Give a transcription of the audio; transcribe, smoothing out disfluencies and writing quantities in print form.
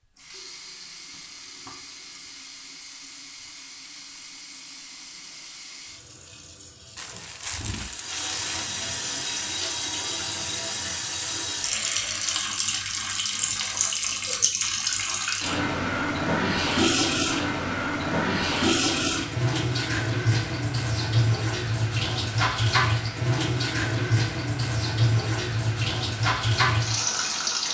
(no speech)